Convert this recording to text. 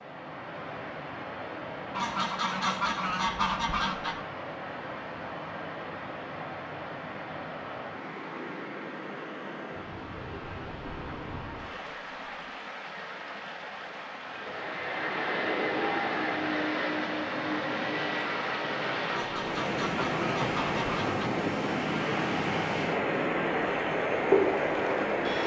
(no speech)